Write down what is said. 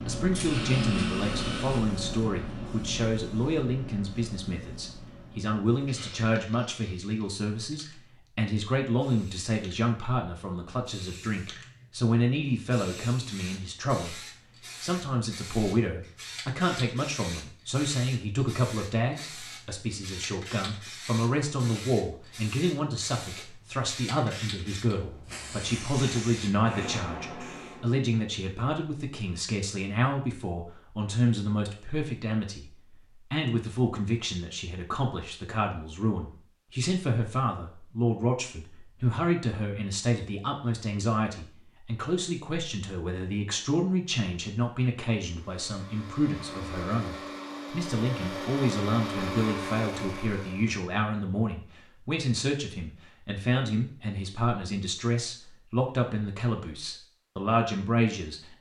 A Springfield gentleman relates the following story, which shows Lawyer Lincoln's business methods, his unwillingness to charge much for his legal services, and his great longing to save his young partner from the clutches of drink. So when a needy fellow comes to me in his trouble, sometimes it's a poor widow, I can't take much from them. So saying, he took a couple of dags, a species of short gun, from a rest on the wall, and giving one to Suffolk, thrust the other into his girdle. But she positively denied the charge, alleging that she had parted with the king scarcely an hour before on terms of the most perfect amity, and with the full conviction that she had accomplished the cardinal's ruin. She sent for her father, Lord Rochford, who hurried to her in a state of the utmost anxiety, and closely questioned her whether the extraordinary change had not been occasioned by some imprudence of her own. Mr. Lincoln, always alarmed when Billy failed to appear at the usual hour in the morning, went in search of him, and found him and his partners in distress, locked up in the calaboose, the large embrasures